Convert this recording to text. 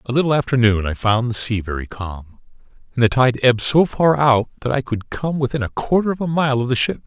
A little after noon I found the sea very calm, and the tide ebbed so far out that I could come within 1/4 of a mile of the ship.